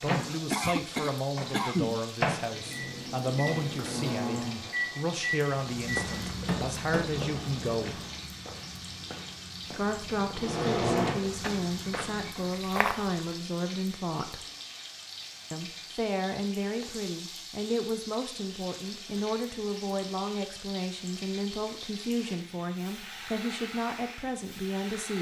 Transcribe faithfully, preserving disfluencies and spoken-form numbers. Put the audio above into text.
Don't lose sight for a moment of the door of this house, and the moment you see anything, rush here on the instant, as hard as you can go. Garth dropped his face into his hands and sat for a long time absorbed in thought. Fair and very pretty, and it was most important, in order to avoid long explanations and mental confusion for him, that he should not at present be undeceived.